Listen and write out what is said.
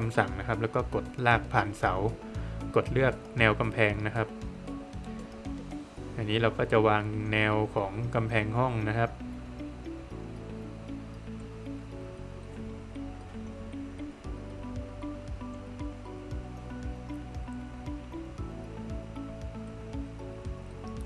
คำสั่งนะครับแล้วก็กดลากผ่านเสากดเลือกแนวกำแพงนะครับอันนี้เราก็จะวางแนวของกำแพงห้องนะครับ